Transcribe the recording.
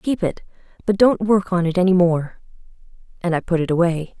Keep it, but don't work on it anymore." And I put it away.